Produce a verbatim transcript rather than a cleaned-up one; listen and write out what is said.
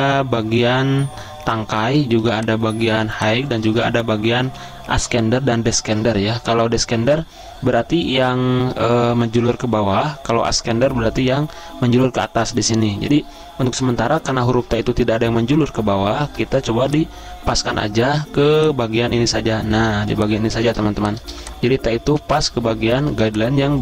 bagian tangkai, juga ada bagian high, dan juga ada bagian ascender dan descender ya. Kalau descender berarti yang e, menjulur ke bawah, kalau ascender berarti yang menjulur ke atas di sini. Jadi untuk sementara karena huruf T itu tidak ada yang menjulur ke bawah, kita coba dipaskan aja ke bagian ini saja. Nah, di bagian ini saja teman-teman. Jadi T itu pas ke bagian guideline yang